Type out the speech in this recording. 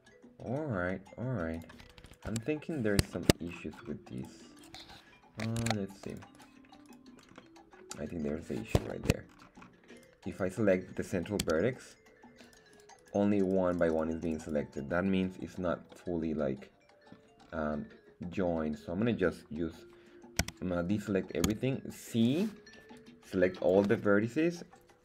Alright. I'm thinking there's some issues with this. Let's see. I think there's an issue right there. If I select the central vertex, only 1 by 1 is being selected. That means it's not fully like joined. So I'm gonna just use, I'm gonna deselect everything. C, select all the vertices,